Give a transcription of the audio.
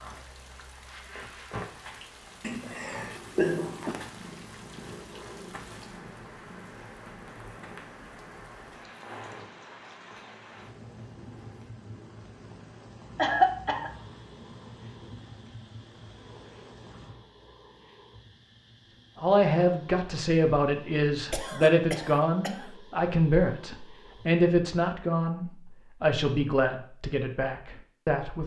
All I have got to say about it is that if it's gone, I can bear it. And if it's not gone, I shall be glad to get it back. That with